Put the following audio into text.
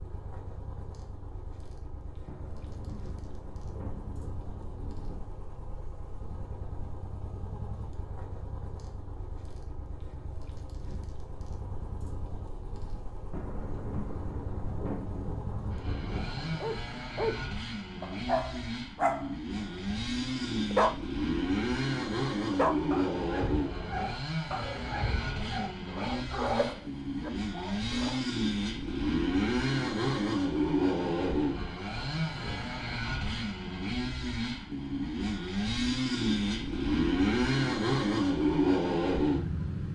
(no speech)